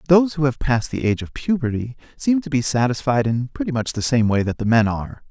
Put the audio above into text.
Those who have passed the age of puberty seem to be satisfied in pretty much the same way that the men are.